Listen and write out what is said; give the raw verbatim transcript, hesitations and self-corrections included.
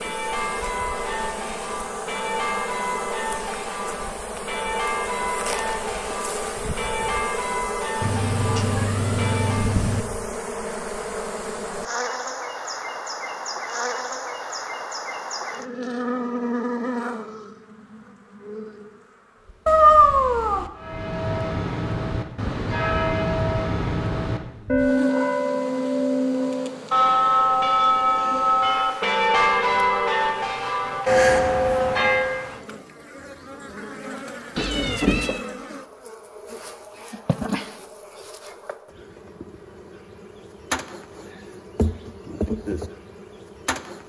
This